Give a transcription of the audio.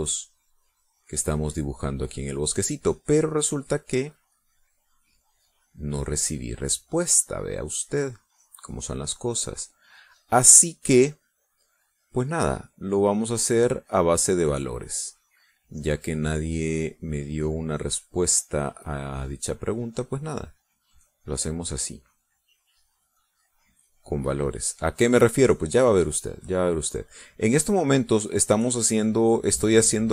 que estamos dibujando aquí en el bosquecito, pero resulta que no recibí respuesta. Vea usted cómo son las cosas. Así que, pues nada, lo vamos a hacer a base de valores. Ya que nadie me dio una respuesta a dicha pregunta, pues nada, lo hacemos así. Con valores. ¿A qué me refiero? Pues ya va a ver usted, En estos momentos estoy haciendo